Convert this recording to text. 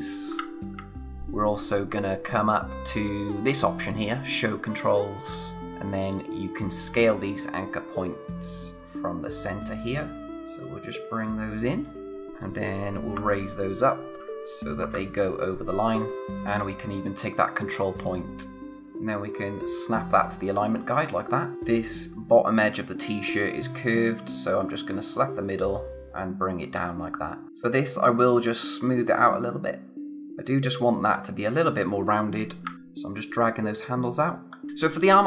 we're also going to come up to this option here, show controls, and then you can scale these anchor points from the center here. So we'll just bring those in, and then we'll raise those up so that they go over the line, and we can even take that control point and then we can snap that to the alignment guide like that. This bottom edge of the t-shirt is curved, so I'm just going to select the middle and bring it down like that. For this I will just smooth it out a little bit. I do just want that to be a little bit more rounded, so I'm just dragging those handles out. So for the armor